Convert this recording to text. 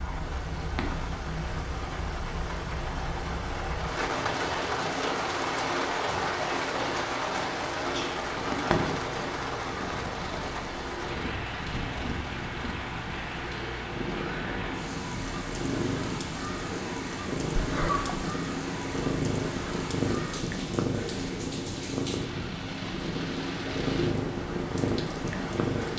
(no speech)